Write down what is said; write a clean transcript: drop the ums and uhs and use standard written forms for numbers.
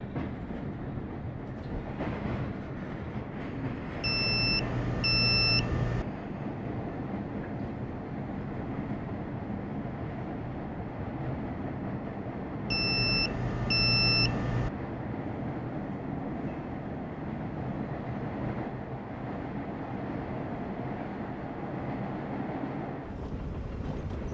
(no speech)